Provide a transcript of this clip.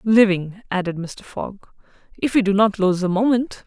"Living," added Mr. Fogg, "if we do not lose a moment."